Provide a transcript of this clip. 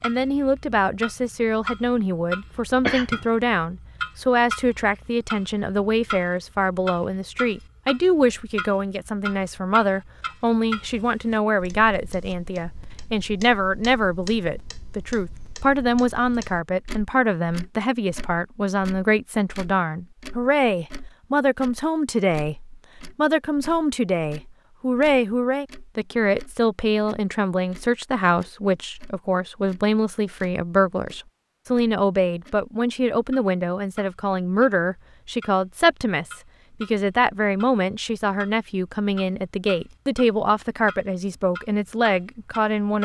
and then he looked about just as Cyril had known he would, for something to throw down, so as to attract the attention of the wayfarers far below in the street. "I do wish we could go and get something nice for Mother, only she'd want to know where we got it," said Anthea, "and she'd never believe it, the truth." Part of them was on the carpet, and part of them, the heaviest part, was on the great central darn. "Hooray! Mother comes home today! Mother comes home today! Hooray, hooray!" The curate, still pale and trembling, searched the house, which, of course, was blamelessly free of burglars. Selina obeyed, but when she had opened the window, instead of calling "Murder," she called "Septimus," because at that very moment she saw her nephew coming in at the gate, the table off the carpet as he spoke, and its leg caught in one